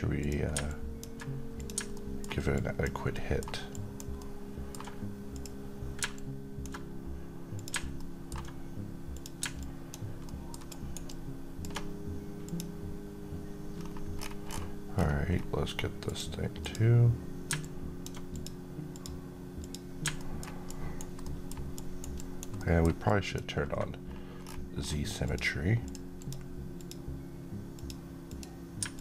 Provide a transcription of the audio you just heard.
Should we give it an adequate hit? Alright, let's get this thing too. Yeah, we probably should turn on Z symmetry.